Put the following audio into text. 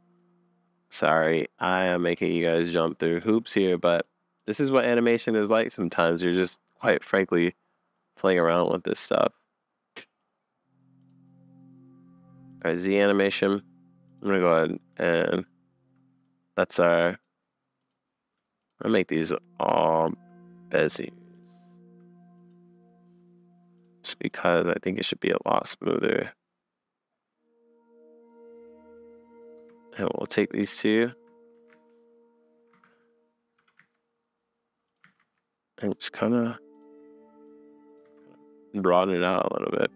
Sorry, I am making you guys jump through hoops here, but this is what animation is like sometimes. You're just, quite frankly, playing around with this stuff. All right, Z animation. I'm going to go ahead and that's our... I'll make these all Beziers. Just because I think it should be a lot smoother. And we'll take these two and just kind of broaden it out a little bit.